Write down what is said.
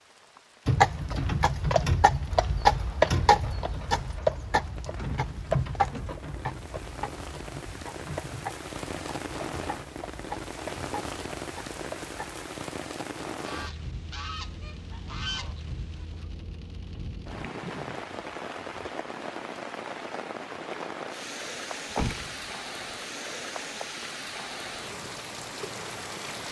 (no speech)